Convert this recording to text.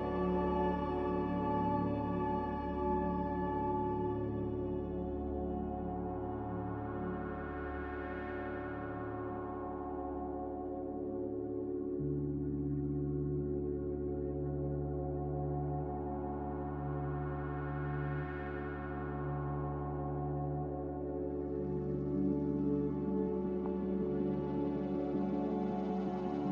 (no speech)